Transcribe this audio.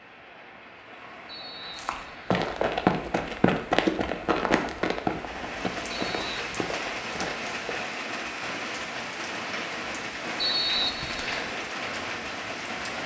(no speech)